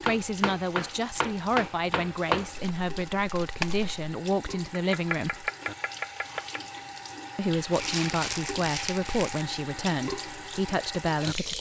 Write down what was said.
Grace's mother was justly horrified when Grace, in her bedraggled condition, walked into the living room, who was watching in Berkeley Square, to report when she returned. He touched a bell and put a